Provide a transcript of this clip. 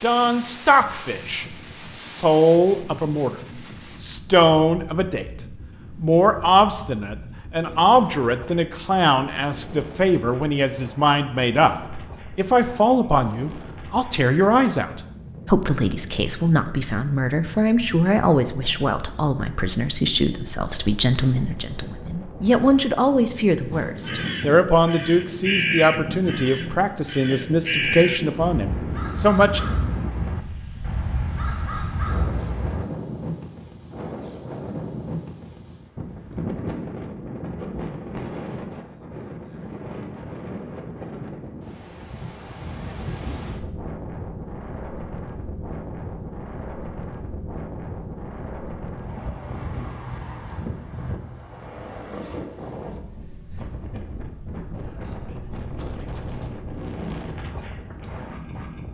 John Stockfish, soul of a mortar, stone of a date, more obstinate and obdurate than a clown asked a favor when he has his mind made up. If I fall upon you, I'll tear your eyes out. Hope the lady's case will not be found murder, for I'm sure I always wish well to all my prisoners who shew themselves to be gentlemen or gentlewomen. Yet one should always fear the worst. Thereupon the Duke seized the opportunity of practicing this mystification upon him. So much...